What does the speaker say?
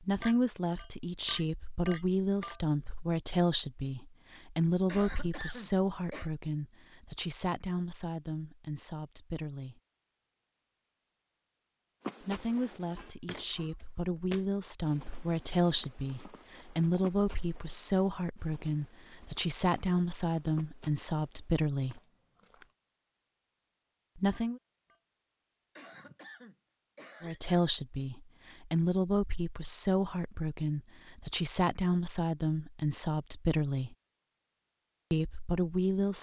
Nothing was left to each sheep but a wee little stump where a tail should be, and Little Bo Peep was so heartbroken that she sat down beside them and sobbed bitterly. Nothing was left to each sheep but a wee little stump where a tail should be, and Little Bo Peep was so heartbroken that she sat down beside them and sobbed bitterly. Nothing where a tail should be, and Little Bo Peep was so heartbroken that she sat down beside them and sobbed bitterly. But a wee little